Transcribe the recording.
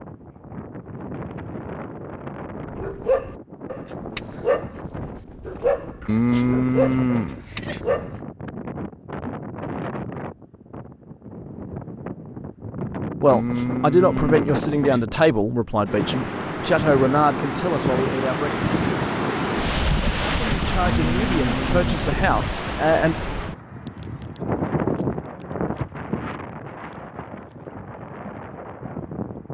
Well, I do not prevent your sitting down to table, replied Beauchamp. Chateau Renard can tell us while we eat our breakfast. How can you charge a Nubian to purchase a house and...